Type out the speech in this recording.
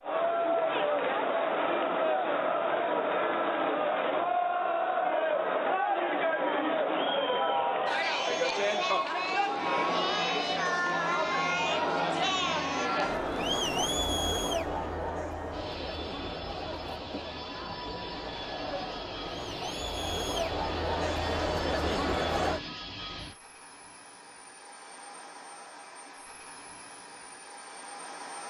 (no speech)